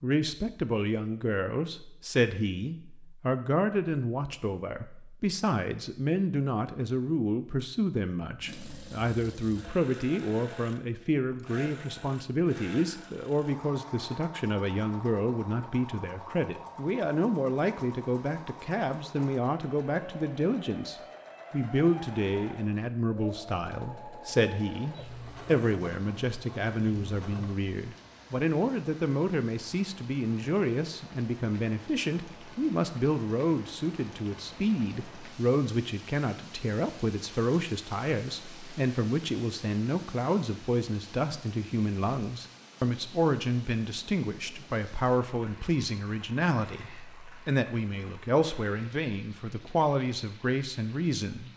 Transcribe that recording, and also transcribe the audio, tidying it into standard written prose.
"Respectable young girls," said he, "are guarded and watched over. Besides, men do not, as a rule, pursue them much, either through probity or from a fear of grave responsibilities, or because the seduction of a young girl would not be to their credit." "We are no more likely to go back to cabs than we are to go back to the diligence." "We build to day in an admirable style," said he. "Everywhere majestic avenues are being reared." "But in order that the motor may cease to be injurious and become beneficent, we must build roads suited to its speed, roads which it cannot tear up with its ferocious tyres, and from which it will send no clouds of poisonous dust into human lungs. From its origin been distinguished by a powerful and pleasing originality, and that we may look elsewhere in vain for the qualities of grace and reason.